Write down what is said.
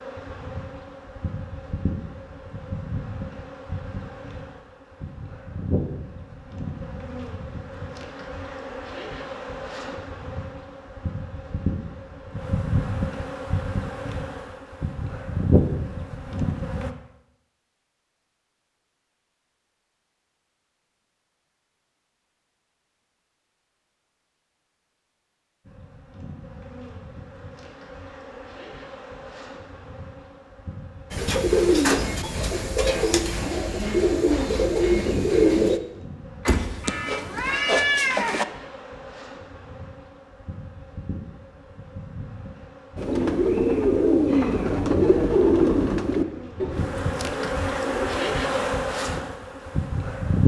(no speech)